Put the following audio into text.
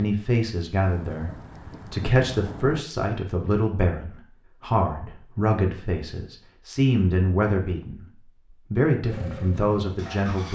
Many faces gathered there to catch the first sight of the little Baron, hard, rugged faces, seamed and weather beaten, very different from those of the gentle